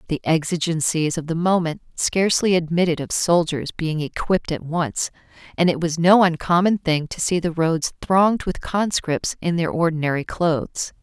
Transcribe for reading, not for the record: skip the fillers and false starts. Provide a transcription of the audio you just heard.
The exigencies of the moment scarcely admitted of soldiers being equipped at once, and it was no uncommon thing to see the roads thronged with conscripts in their ordinary clothes.